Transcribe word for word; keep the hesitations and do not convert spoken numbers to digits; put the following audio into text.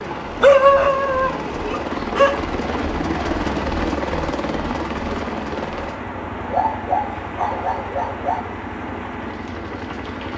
(no speech)